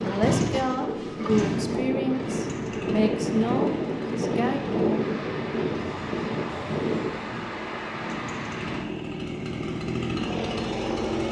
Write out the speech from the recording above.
Alaska good experience makes known his guidebook.